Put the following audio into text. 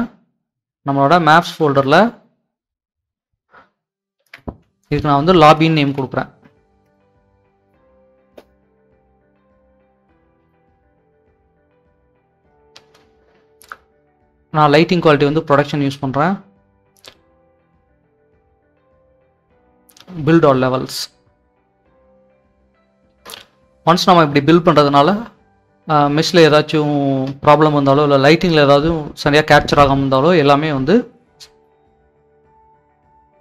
நம்மளோட மேப்ஸ் ஃபோல்டரில் இதுக்கு நான் வந்து லாபின் நேம் கொடுக்குறேன். நான் லைட்டிங் குவாலிட்டி வந்து ப்ரொடக்ஷன் யூஸ் பண்ணுறேன். Build all levels. ஒன்ஸ் நம்ம இப்படி பில்ட் பண்ணுறதுனால மெஷ்ல ஏதாச்சும் ப்ராப்ளம் வந்தாலோ இல்லை லைட்டிங்கில் ஏதாவது சரியாக கேப்சர் ஆகாமல் இருந்தாலோ எல்லாமே வந்து